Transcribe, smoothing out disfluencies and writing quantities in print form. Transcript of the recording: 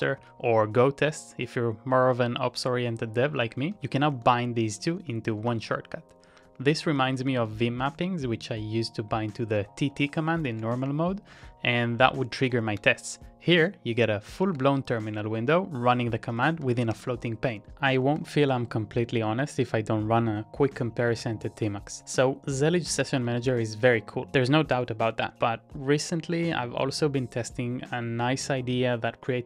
Master or GoTest if you're more of an ops-oriented dev like me, you can now bind these two into one shortcut. This reminds me of Vim mappings, which I used to bind to the TT command in normal mode, and that would trigger my tests. Here, you get a full-blown terminal window running the command within a floating pane. I won't feel I'm completely honest if I don't run a quick comparison to Tmux. So Zelige Session Manager is very cool, there's no doubt about that. But recently, I've also been testing a nice idea that creates